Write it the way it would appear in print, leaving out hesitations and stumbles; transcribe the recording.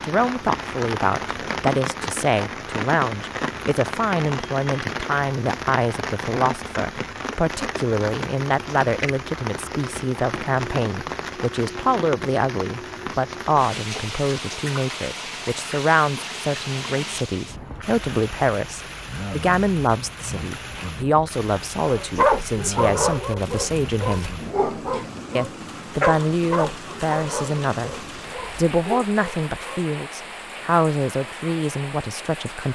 Roam thoughtfully about, that is to say, to lounge, is a fine employment of time in the eyes of the philosopher, particularly in that rather illegitimate species of campaign, which is tolerably ugly, but odd and composed of two natures, which surrounds certain great cities, notably Paris. The gamin loves the city. He also loves solitude, since he has something of the sage in him. Yet, the banlieue of Paris is another. They behold nothing but fields, houses or trees, and what a stretch of country